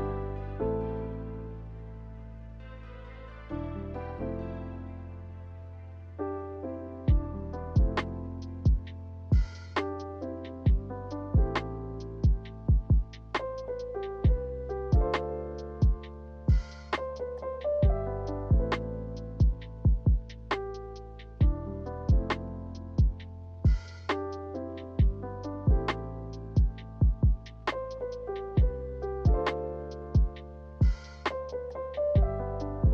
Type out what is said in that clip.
(no speech)